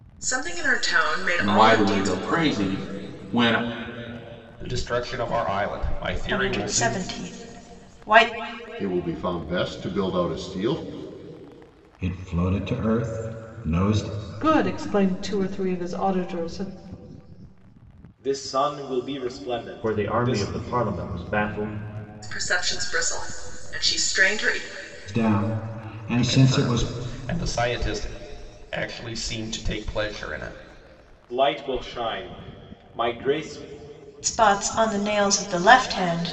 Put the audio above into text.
Something in our town made all why do we go crazy when the destruction of our island? My theory will be 17. Why? It will be found best to build out a steel. It floated to Earth, nosed. Good, exclaimed 2 or 3 of his auditors. This sun will be resplendent. For the army of the Parliament was baffled. Perceptions bristle, and she strained her down, and since it was... And the scientist actually seemed to take pleasure in it. Light will shine. My grace... Spots on the nails of the left hand